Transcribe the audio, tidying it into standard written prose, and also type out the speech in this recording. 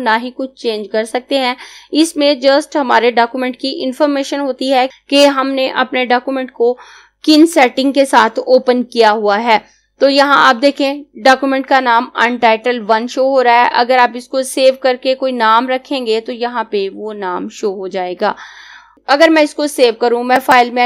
ना ही कुछ चेंज कर सकते हैं। इसमें जस्ट हमारे डॉक्यूमेंट की इंफॉर्मेशन होती है कि हमने अपने डॉक्यूमेंट को किन सेटिंग के साथ ओपन किया हुआ है। तो यहाँ आप देखें डॉक्यूमेंट का नाम अनटाइटल्ड 1 शो हो रहा है। अगर आप इसको सेव करके कोई नाम रखेंगे तो यहाँ पे वो नाम शो हो जाएगा। अगर मैं इसको सेव करूं, मैं फाइल में